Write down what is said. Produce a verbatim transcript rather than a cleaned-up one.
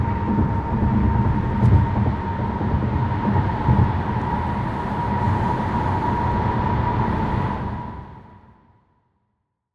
(no speech)